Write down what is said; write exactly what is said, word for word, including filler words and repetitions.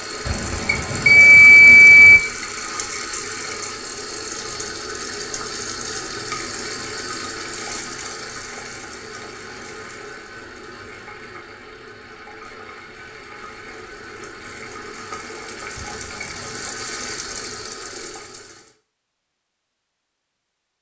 (no speech)